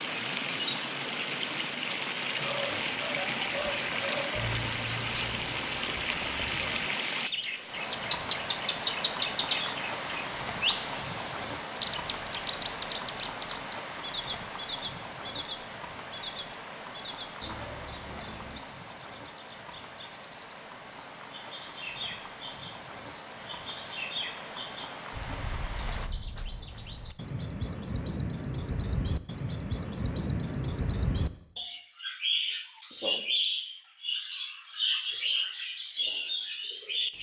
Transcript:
(no speech)